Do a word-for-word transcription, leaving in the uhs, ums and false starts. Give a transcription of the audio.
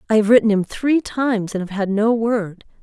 I have written him three times and have had no word.